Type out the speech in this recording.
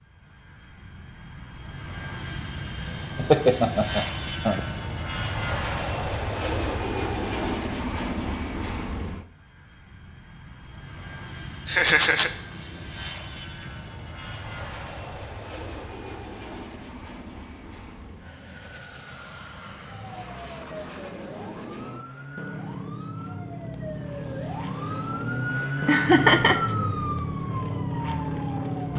(no speech)